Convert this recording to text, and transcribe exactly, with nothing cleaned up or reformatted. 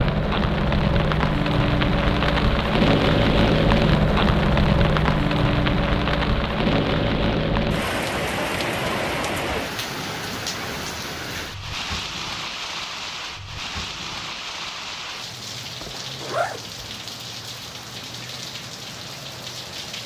(no speech)